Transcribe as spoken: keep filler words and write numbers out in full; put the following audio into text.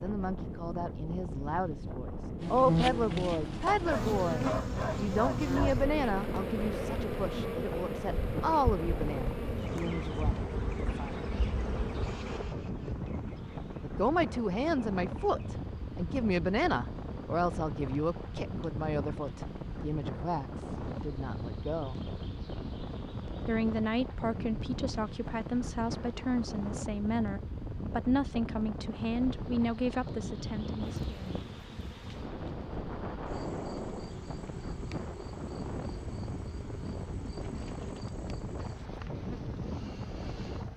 Then the monkey called out in his loudest voice, "Oh, peddler boy, peddler boy, if you don't give me a banana, I'll give you such a push that it will upset all of your bananas." Let go my two hands and my foot, and give me a banana, or else I'll give you a kick with my other foot. The image of wax did not let go. During the night, Parker and Peters occupied themselves by turns in the same manner, but nothing coming to hand, we now gave up this attempt in despair.